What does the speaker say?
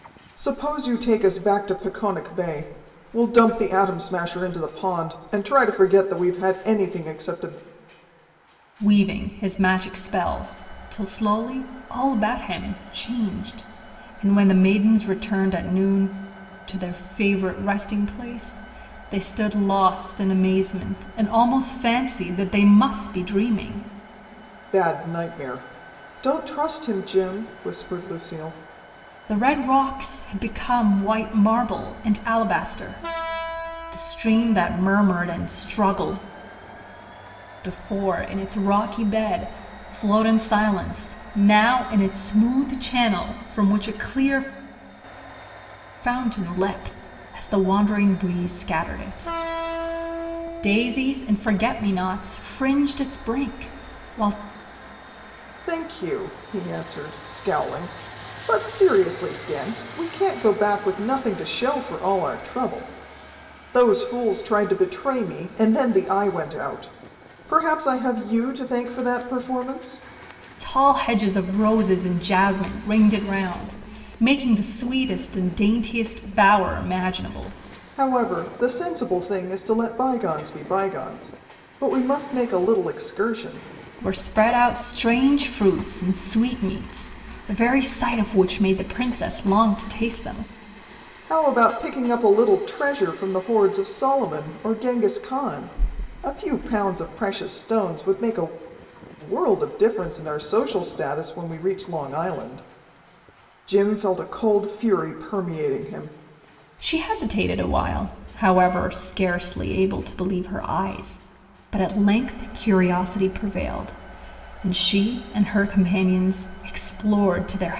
Suppose you take us back to Peconic Bay. We'll dump the Atom Smasher into the pond, and try to forget that we've had anything except a... Weaving his magic spells, till slowly all about him changed, and when the maidens returned at noon to their favorite resting place, they stood lost in amazement and almost fancied that they must be dreaming. Bad nightmare. Don't trust him, Jim, whispered Lucille. The red rocks had become white marble and alabaster, the stream that murmured and struggled before in its rocky bed flowed in silence, now in its smooth channel from which a clear fountain leapt as the wandering breeze scattered it. Daisies and forget-me-nots fringed its brink, while... Thank you, he answered, scowling. But seriously, Dent, we can't go back with nothing to show for all our trouble. Those fools tried to betray me, and then the eye went out. Perhaps I have you to thank for that performance? Tall hedges of roses and jasmine ringed it round, making the sweetest and daintiest bower imaginable. However, the sensible thing is to let bygones be bygones. But we must make a little excursion. Were spread out strange fruits and sweetmeats, the very sight of which made the princess long to taste them. How about picking up a little treasure from the hoards of Solomon or Genghis Khan? A few pounds of precious stones would make a world of difference in our social status when we reach Long Island. Jim felt a cold fury permeating him. She hesitated a while, however, scarcely able to believe her eyes. But at length curiosity prevailed, and she and her companions explored to their